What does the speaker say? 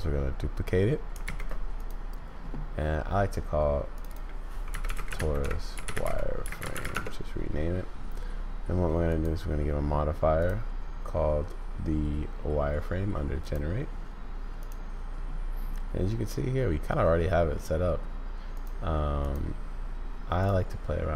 We're gonna duplicate it, and I like to call Taurus wireframe. Just rename it. And what we're gonna do is we're gonna give a modifier called the wireframe under generate. And as you can see here, we kind of already have it set up. I like to play around